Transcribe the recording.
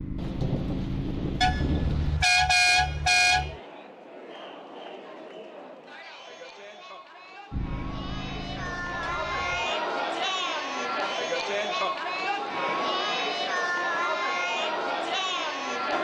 (no speech)